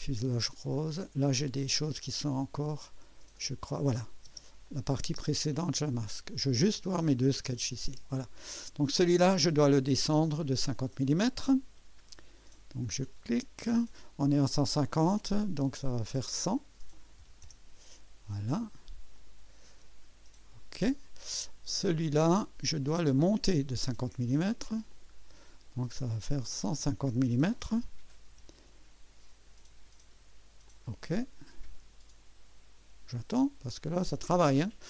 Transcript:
fuselage rose. Là j'ai des choses qui sont encore, je crois, voilà, la partie précédente je la masque. Je veux juste voir mes deux sketchs ici, voilà. Donc celui-là je dois le descendre de 50 mm. Donc je clique, on est en 150, donc ça va faire 100. Voilà. Ok. Celui-là, je dois le monter de 50 mm. Donc ça va faire 150 mm. Ok. J'attends, parce que là, ça travaille. Hein.